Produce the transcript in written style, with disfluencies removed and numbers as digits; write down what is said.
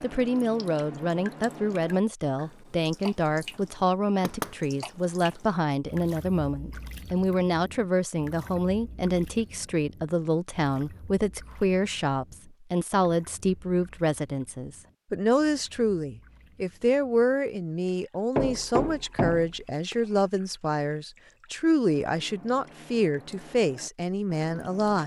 The pretty mill road running up through Redmundsdale, dank and dark with tall romantic trees, was left behind in another moment, and we were now traversing the homely and antique street of the little town with its queer shops and solid steep-roofed residences. But know this truly, if there were in me only so much courage as your love inspires, truly I should not fear to face any man alive.